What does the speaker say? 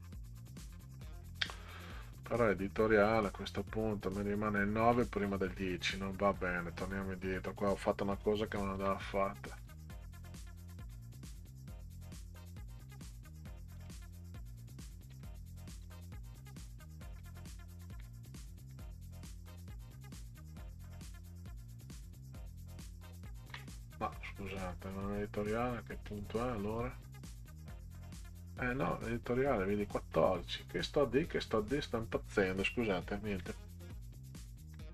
Però editoriale a questo punto mi rimane il 9 prima del 10, non va bene, torniamo indietro, qua ho fatto una cosa che non andava fatta. Ma scusate, non è editoriale, a che punto è allora? No, editoriale, vedi 14, che sto a dire, sto impazzendo, scusate, niente.